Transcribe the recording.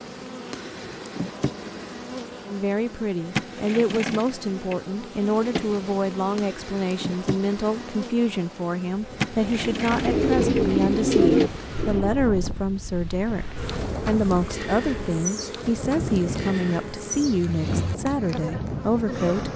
Very pretty, and it was most important, in order to avoid long explanations and mental confusion for him, that he should not at present be undeceived. The letter is from Sir Derek, and amongst other things, he says he is coming up to see you next Saturday. Overcoat,